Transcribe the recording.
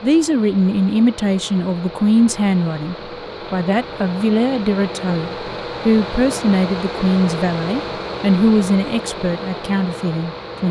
These are written in imitation of the Queen's handwriting, by that of Villers de Rétaux, who personated the Queen's valet and who was an expert at counterfeiting.